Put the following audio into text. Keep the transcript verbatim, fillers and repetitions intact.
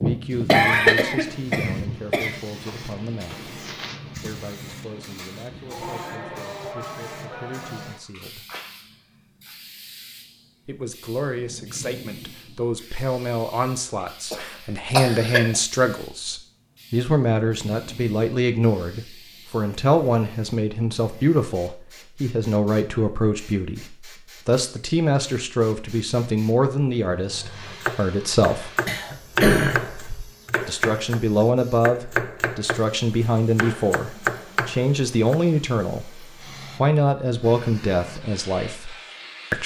V Q is moving his T down and carefully folds it upon the mat, thereby disclosing the immaculate white which was hitherto concealed. It was glorious excitement, those pell-mell onslaughts and hand-to-hand struggles. These were matters not to be lightly ignored, for until one has made himself beautiful, he has no right to approach beauty. Thus the tea-master strove to be something more than the artist, art itself. Destruction below and above, destruction behind and before. Change is the only eternal. Why not as welcome death as life?